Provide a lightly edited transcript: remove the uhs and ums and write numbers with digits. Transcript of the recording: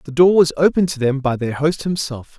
The door was opened to them by their host himself.